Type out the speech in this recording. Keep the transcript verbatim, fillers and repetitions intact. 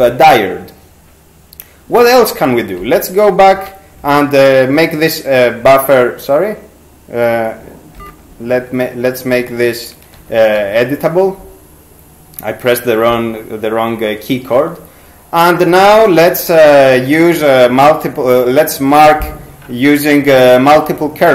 a diode. What else can we do? Let's go back and uh, make this uh, buffer, sorry, uh, let me, let's make this uh, editable. I pressed the wrong, the wrong uh, key chord. And now let's uh, use uh, multiple, uh, let's mark using uh, multiple curves.